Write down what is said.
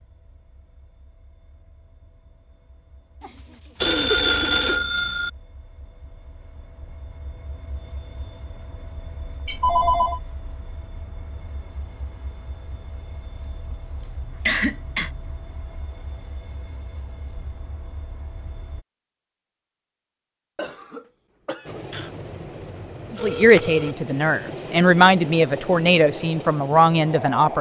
Irritating to the nerves and reminded me of a tornado scene from the wrong end of an opera.